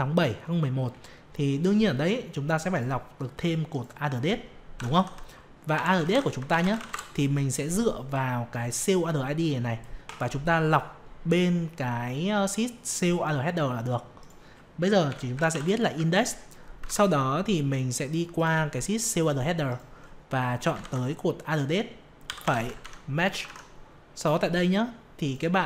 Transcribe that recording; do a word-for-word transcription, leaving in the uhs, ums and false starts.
tháng bảy hai không một một. Thì đương nhiên ở đấy chúng ta sẽ phải lọc được thêm cột order date, đúng không? Và order date của chúng ta nhé, thì mình sẽ dựa vào cái sale order i đê này, này và chúng ta lọc bên cái sale order header là được. Bây giờ thì chúng ta sẽ viết là index, sau đó thì mình sẽ đi qua cái sheet sale order header và chọn tới cột order date phải match. Sau đó tại đây nhé, thì cái bạn